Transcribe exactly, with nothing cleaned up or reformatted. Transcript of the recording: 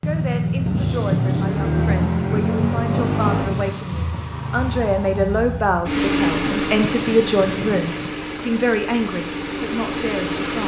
Go then into the drawing room, my young friend, where you will find your father awaiting you." Andrea made a low bow to the Count and entered the adjoining room, looking very angry, but not daring to cry.